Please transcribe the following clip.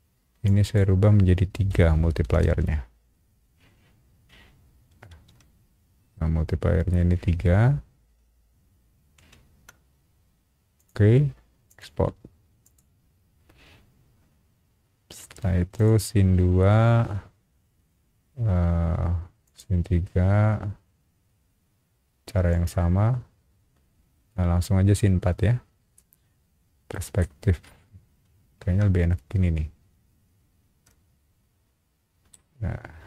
Ini saya rubah menjadi 3 multipliernya. Nah, multipliernya ini 3. Oke, export. Setelah itu sin 2, sin 3, cara yang sama. Nah, langsung aja sin 4 ya. Perspektif. Kayaknya lebih enak gini nih. Nah.